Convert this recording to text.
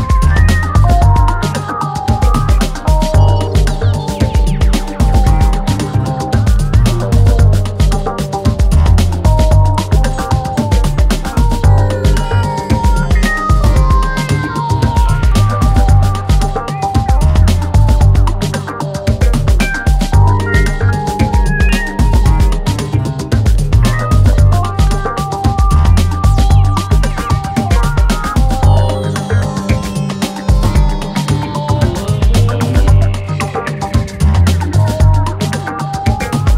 (no speech)